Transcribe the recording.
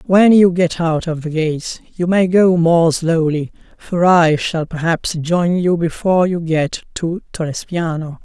When you get out of the gates, you may go more slowly, for I shall perhaps join you before you get to Torrespiano.